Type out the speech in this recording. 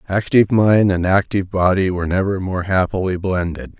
Active mind and active body were never more happily blended.